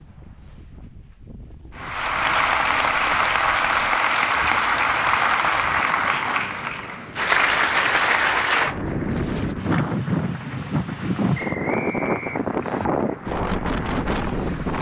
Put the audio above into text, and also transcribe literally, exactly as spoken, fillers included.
(no speech)